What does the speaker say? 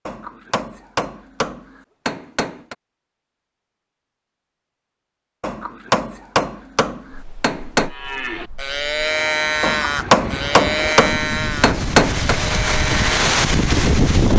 (no speech)